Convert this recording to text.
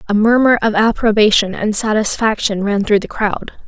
A murmur of approbation and satisfaction ran through the crowd.